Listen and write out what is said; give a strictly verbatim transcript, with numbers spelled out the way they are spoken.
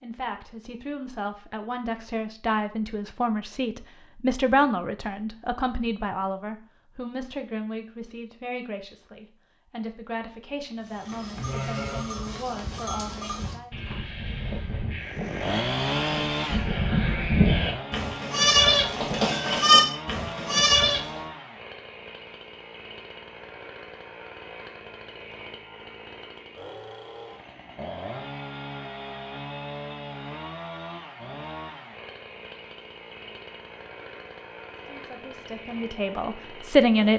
In fact, as he threw himself at one dexterous dive into his former seat, Mr. Brownlow returned, accompanied by Oliver, whom Mr. Grimwig received very graciously, and if the gratification of that moment had been his only reward for all her of the stick and the table, sitting in it